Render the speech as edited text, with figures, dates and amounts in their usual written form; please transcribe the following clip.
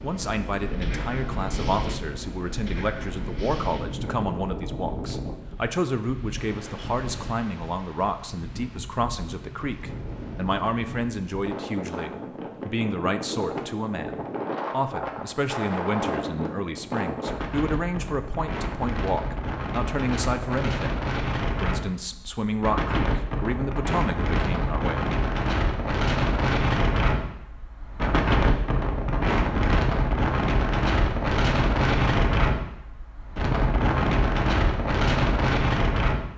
Once I invited an entire class of officers who were attending lectures at the War College to come on one of these walks. I chose a route which gave us the hardest climbing along the rocks and the deepest crossings of the creek, and my army friends enjoyed it hugely, being the right sort to a man. Often, especially in the winters and early springs, we would arrange for a point-to-point walk, not turning aside for anything. For instance, swimming Rock Creek, or even the Potomac if it came in our way.